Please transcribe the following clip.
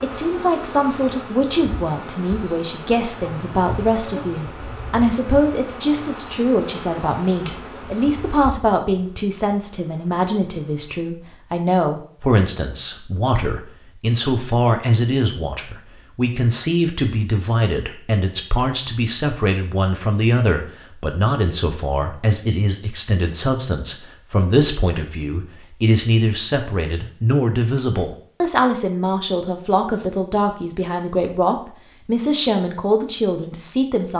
It seems like some sort of witch's work to me, the way she guessed things about the rest of you. And I suppose it's just as true what she said about me. At least the part about being too sensitive and imaginative is true, I know. For instance, water. Insofar as it is water, we conceive to be divided and its parts to be separated one from the other, but not insofar as it is extended substance. From this point of view, it is neither separated nor divisible. As Allison marshaled her flock of little darkies behind the great rock, Mrs. Sherman called the children to seat themselves